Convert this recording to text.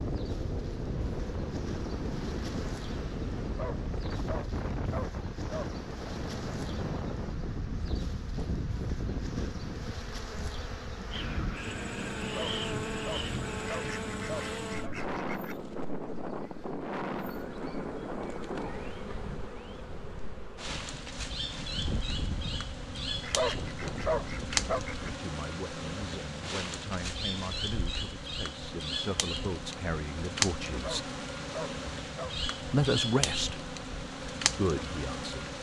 Circle of boats carrying the torches. Let us rest. Good, he answered.